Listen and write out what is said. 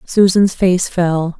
Susan's face fell.